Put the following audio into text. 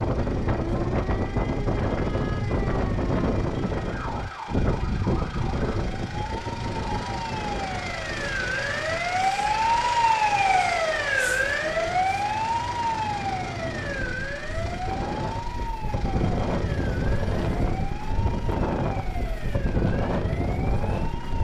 (no speech)